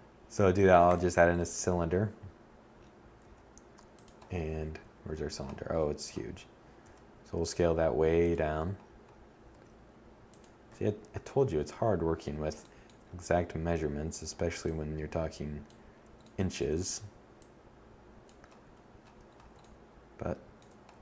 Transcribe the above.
So to do that, I'll just add in a cylinder. And where's our cylinder? Oh, it's huge. So we'll scale that way down. See, I told you it's hard working with exact measurements, especially when you're talking inches. But